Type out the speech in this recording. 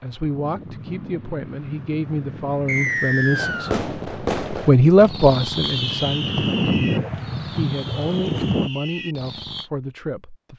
As we walked to keep the appointment, he gave me the following reminiscence. When he left Boston and decided to come here, he had only money enough for the trip. The